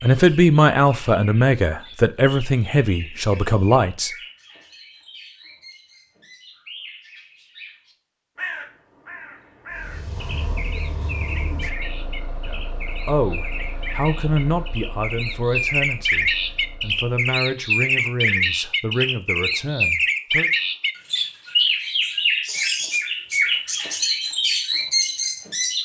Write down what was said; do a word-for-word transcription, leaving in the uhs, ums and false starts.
And if it be my Alpha and Omega, that everything heavy shall become light, oh, how can I not be ardent for eternity, and for the marriage ring of rings, the ring of the return?